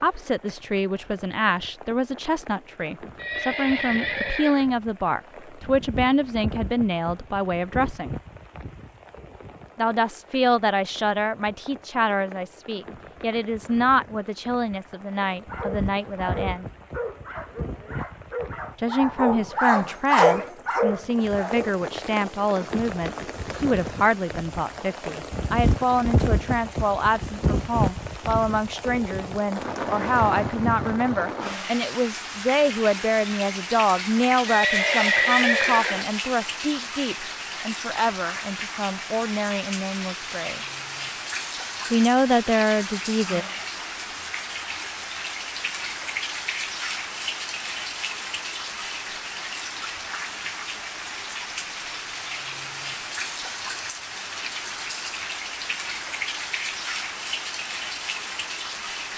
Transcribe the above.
Opposite this tree, which was an ash, there was a chestnut tree, suffering from the peeling of the bark, to which a band of zinc had been nailed by way of dressing. Thou dost feel that I shudder, my teeth chatter as I speak, yet it is not with the chilliness of the night without end. Judging from his firm tread, and the singular vigour which stamped all his movements, he would have hardly been thought 50. I had fallen into a trance while absent from home, while among strangers, when or how I could not remember, and it was they who had buried me as a dog, nailed up in some common coffin, and thrust deep, and forever into some ordinary and nameless grave. We know that there are diseases